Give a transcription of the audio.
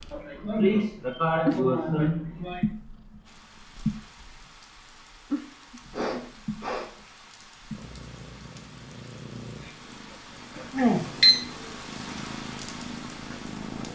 Please record yourself.